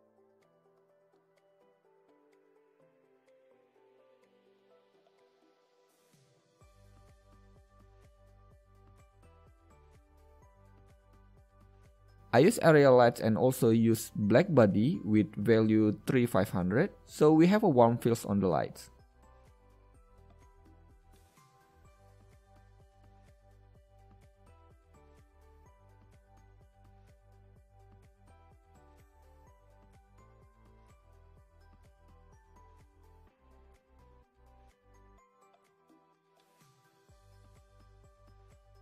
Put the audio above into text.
I use area lights and also use black body with value 3500, so we have a warm feels on the lights.